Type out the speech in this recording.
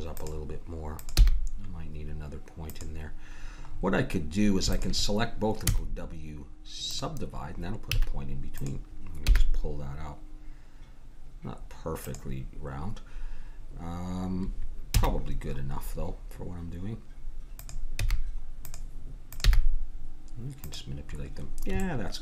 up a little bit more. I might need another point in there. What I could do is I can select both and go W subdivide, and that'll put a point in between. Just pull that out. Not perfectly round. Probably good enough though for what I'm doing. You can just manipulate them. Yeah, that's